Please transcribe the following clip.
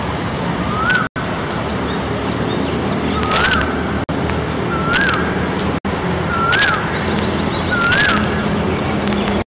(no speech)